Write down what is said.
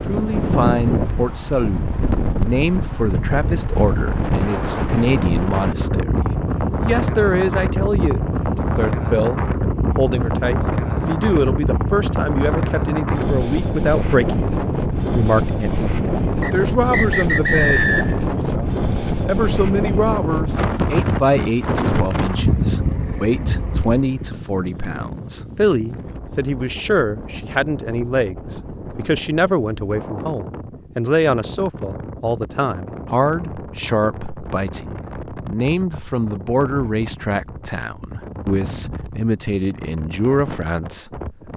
truly fine Port Salut, named for the Trappist order and its Canadian monastery. Yes, there is, I tell you, declared Phil, holding her tight. If you do, it'll be the first time you ever kept anything for a week without breaking it, remarked Aunt Lizzie. There's robbers under the bed, he sighed. Ever so many robbers. 8 by 8 to 12 inches. Weight 20 to 40 pounds. Philly said he was sure she hadn't any legs, because she never went away from home and lay on a sofa all the time. Hard, sharp, biting. Named from the border racetrack town, Buis, imitated in Jura, France,